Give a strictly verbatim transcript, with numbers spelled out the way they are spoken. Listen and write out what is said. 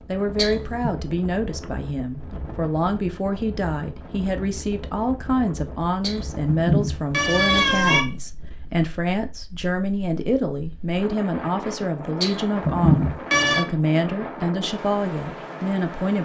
They were very proud to be noticed by him, for long before he died he had received all kinds of honors and medals from foreign academies, and France, Germany, and Italy made him an officer of the Legion of Honor, a commander, and a chevalier, men appointed